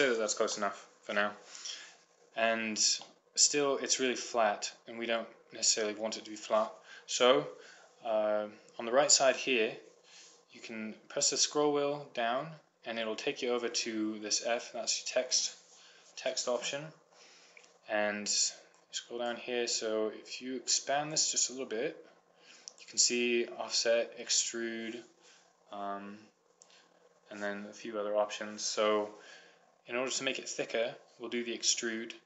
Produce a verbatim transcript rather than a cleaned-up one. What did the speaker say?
That's close enough for now. And still it's really flat, and we don't necessarily want it to be flat. So uh, on the right side here, you can press the scroll wheel down and it'll take you over to this F, that's your text text option. And scroll down here, so if you expand this just a little bit, you can see offset, extrude, um, and then a few other options. So in order to make it thicker, we'll do the extrude,